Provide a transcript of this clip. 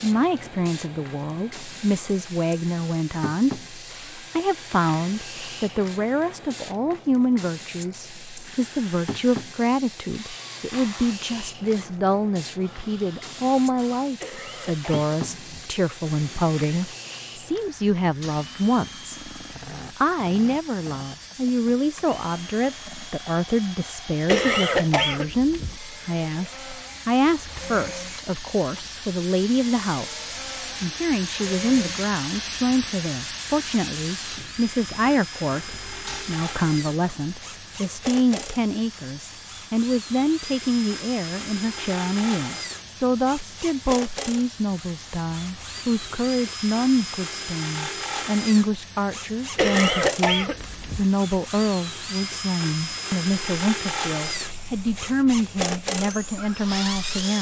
In my experience of the world, Mrs. Wagner went on, I have found that the rarest of all human virtues is the virtue of gratitude. It would be just this dullness repeated all my life, said Doris, tearful and pouting. Seems you have loved once. I never loved. Are you really so obdurate that Arthur despairs of your conversion? I asked. I asked first, of course, for the lady of the house, and hearing she was in the grounds, joined her there. Fortunately, Mrs. Eyrecourt, now convalescent, was staying at 10 Acres, and was then taking the air in her chair on wheels. So thus did both these nobles die, whose courage none could stand. An English archer then perceived the noble Earl was slain, and Mr. Winterfield had determined him never to enter my house again.